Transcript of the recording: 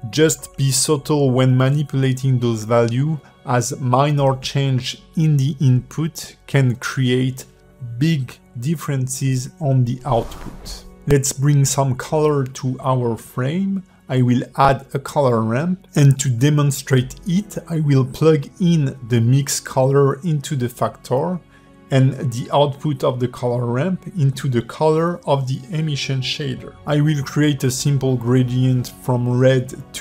Just be subtle when manipulating those values, as minor change in the input can create big differences on the output. Let's bring some color to our frame. I will add a color ramp, and to demonstrate it, I will plug in the mix color into the factor and the output of the color ramp into the color of the emission shader. I will create a simple gradient from red